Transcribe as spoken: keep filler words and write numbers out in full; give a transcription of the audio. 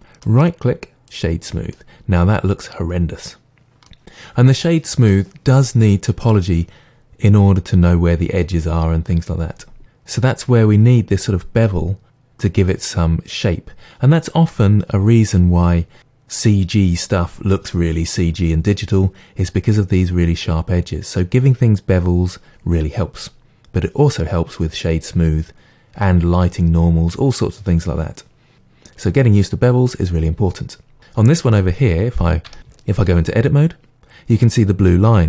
Right click, Shade Smooth. Now that looks horrendous. And the Shade Smooth does need topology in order to know where the edges are and things like that. So that's where we need this sort of bevel to give it some shape. And that's often a reason why C G stuff looks really C G and digital, is because of these really sharp edges. So giving things bevels really helps. But it also helps with Shade Smooth and lighting normals, all sorts of things like that. So getting used to bevels is really important. On this one over here, if I, if I go into edit mode, you can see the blue line.